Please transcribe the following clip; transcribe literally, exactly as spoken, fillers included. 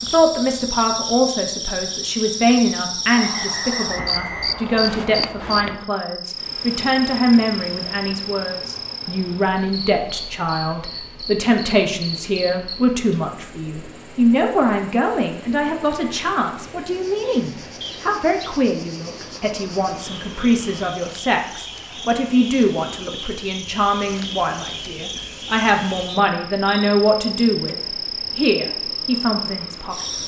thought that Mister Parker also supposed that she was vain enough and despicable enough to go into debt for fine clothes, returned to her memory with Annie's words. "You ran in debt, child. The temptations here were too much for you." "You know where I am going, and I have got a chance. What do you mean?" "How very queer you look. Petty wants and caprices of your sex. But if you do want to look pretty and charming, why, my dear, I have more money than I know what to do with. Here." He fumbled in his pocket.